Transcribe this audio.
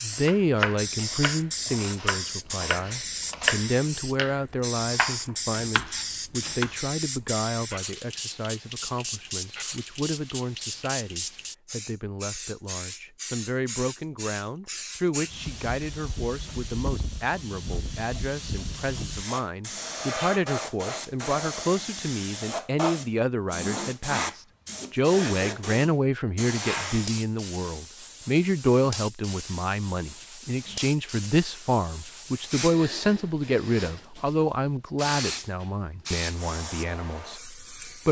"They are like imprisoned singing birds," replied I, "condemned to wear out their lives in confinement, which they try to beguile by the exercise of accomplishments which would have adorned society had they been left at large." Some very broken ground, through which she guided her horse with the most admirable address and presence of mind, retarded her course, and brought her closer to me than any of the other riders had passed. Joe Wegg ran away from here to get busy in the world. Major Doyle helped him with my money, in exchange for this farm, which the boy was sensible to get rid of, although I'm glad it's now mine. The man wanted the animals. But